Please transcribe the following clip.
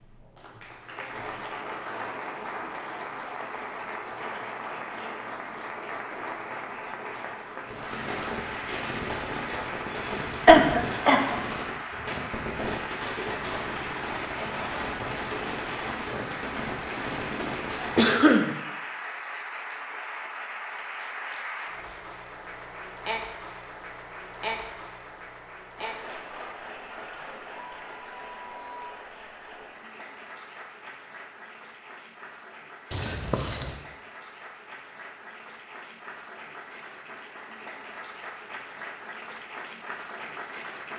(no speech)